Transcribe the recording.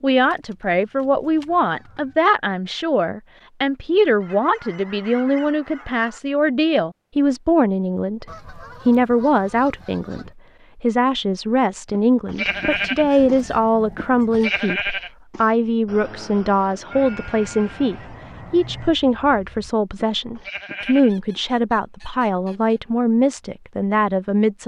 We ought to pray for what we want, of that I'm sure, and Peter wanted to be the only one who could pass the ordeal. He was born in England. He never was out of England. His ashes rest in England, but today it is all a crumbling heap. Ivy, rooks, and daws hold the place in fief, each pushing hard for sole possession. The moon could shed about the pile a light more mystic than that of a midsummer